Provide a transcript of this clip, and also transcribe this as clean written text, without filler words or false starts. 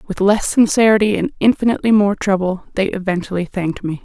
With less sincerity and infinitely more trouble, they eventually thanked me.